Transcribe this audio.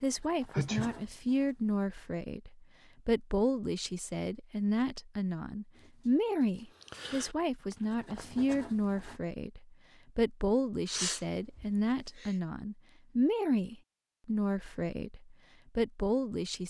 His wife was not afeard nor afraid, but boldly she said, and that anon, Mary! His wife was not afeard nor afraid, but boldly she said, and that anon, Mary! Nor afraid, but boldly she